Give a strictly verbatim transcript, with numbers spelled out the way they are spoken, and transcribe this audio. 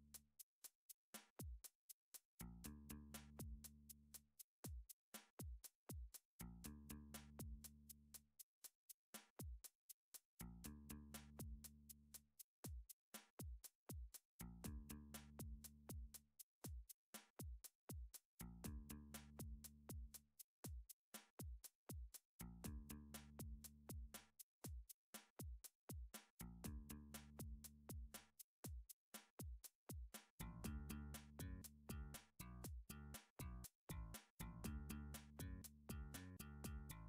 (no speech)